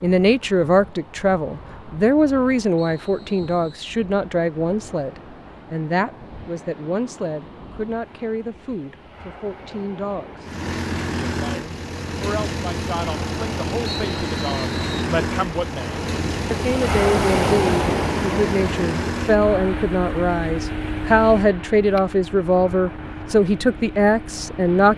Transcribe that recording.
In the nature of Arctic travel, there was a reason why 14 dogs should not drag one sled, and that was that one sled could not carry the food for 14 dogs. Or else, my God, I'll fling the whole thing to the dogs, let come what may. There came a day when Billy, the good-natured, fell and could not rise. Hal had traded off his revolver, so he took the axe and knocked